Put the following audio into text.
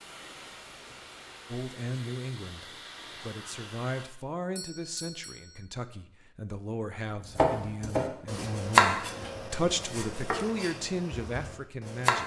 Old and New England, but it survived far into this century in Kentucky and the lower halves of Indiana and Illinois, touched with a peculiar tinge of African magic.